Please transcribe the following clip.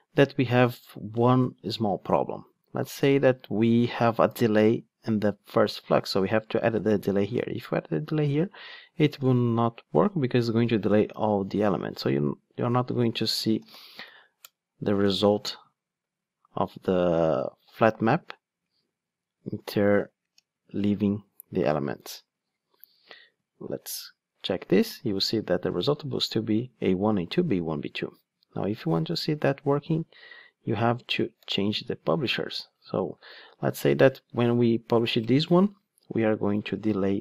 that we have one small problem. Let's say that we have a delay in the first flux, so we have to add the delay here. If we add the delay here, it will not work because it's going to delay all the elements. So you're not going to see the result of the flat map interleaving the elements. Let's check this. You will see that the result will still be A1, A2, B1, B2. Now if you want to see that working, you have to change the publishers. So let's say that when we publish this one, we are going to delay